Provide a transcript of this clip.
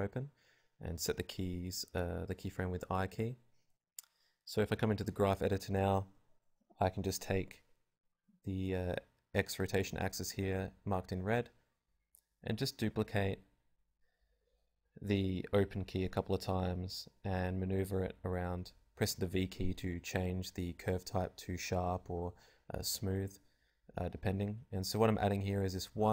open and set the keys, the keyframe with I key. So if I come into the graph editor now, I can just take the X rotation axis here marked in red and just duplicate the open key a couple of times and maneuver it around, press the V key to change the curve type to sharp or smooth, depending. And so what I'm adding here is this one